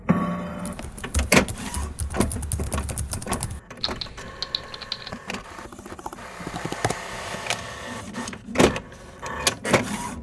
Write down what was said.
(no speech)